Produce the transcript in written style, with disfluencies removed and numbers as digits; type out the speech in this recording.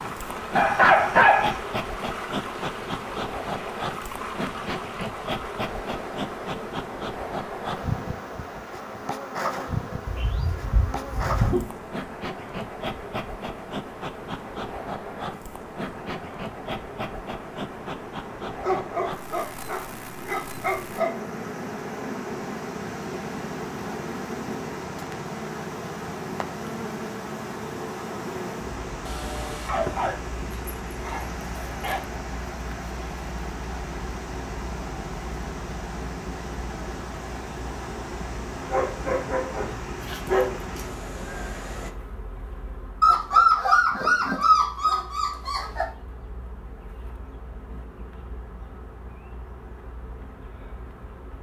(no speech)